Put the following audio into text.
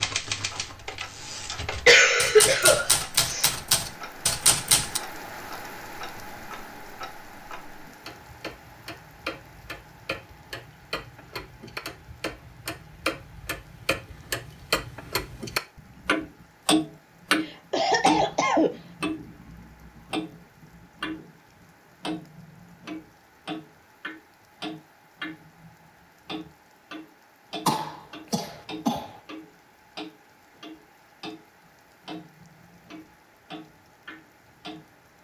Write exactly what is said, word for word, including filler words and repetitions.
(no speech)